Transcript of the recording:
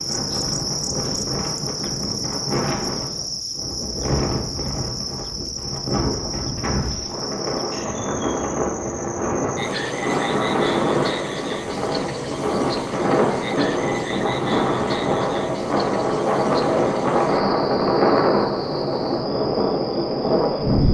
(no speech)